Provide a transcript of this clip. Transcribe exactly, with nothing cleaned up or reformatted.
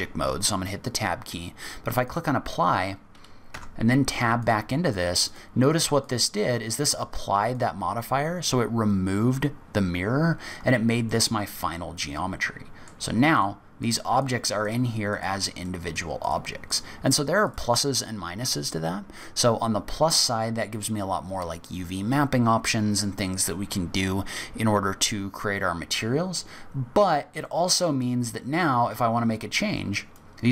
mode, so I'm going to hit the tab key. But if I click on apply and then tab back into this, notice what this did is this applied that modifier, so it removed the mirror and it made this my final geometry. So now these objects are in here as individual objects. And so there are pluses and minuses to that. So on the plus side, that gives me a lot more like U V mapping options and things that we can do in order to create our materials. But it also means that now if I want to make a change,